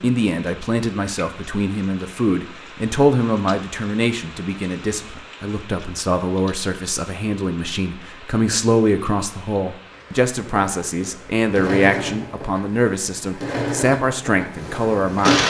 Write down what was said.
In the end, I planted myself between him and the food and told him of my determination to begin a discipline. I looked up and saw the lower surface of a handling machine coming slowly across the hull. Digestive processes and their reaction upon the nervous system sap our strength and color our minds.